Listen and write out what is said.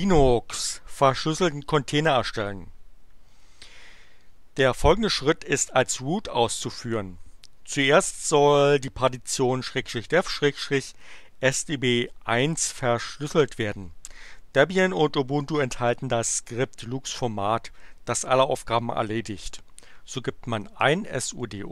Linux verschlüsselten Container erstellen. Der folgende Schritt ist als Root auszuführen. Zuerst soll die Partition /dev/sdb1 verschlüsselt werden. Debian und Ubuntu enthalten das Skript LUKS-Format, das alle Aufgaben erledigt. So gibt man ein sudo